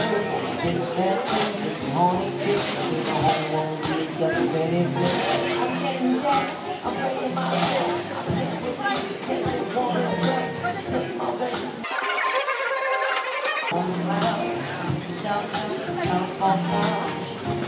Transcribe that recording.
(no speech)